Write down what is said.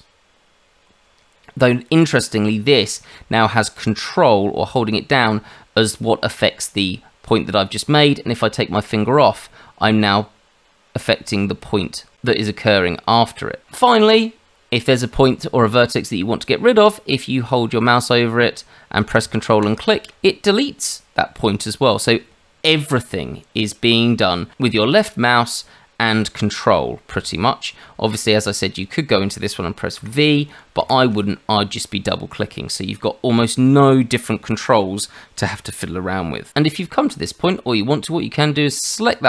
Though, interestingly, this now has control, or holding it down, as what affects the point that I've just made. And if I take my finger off, I'm now affecting the point that is occurring after it. Finally, if there's a point or a vertex that you want to get rid of, if you hold your mouse over it and press Control and click, it deletes that point as well. So everything is being done with your left mouse and Control, pretty much. Obviously, as I said, you could go into this one and press V, but I wouldn't. I'd just be double clicking. So you've got almost no different controls to have to fiddle around with. And if you've come to this point, or you want to, what you can do is select that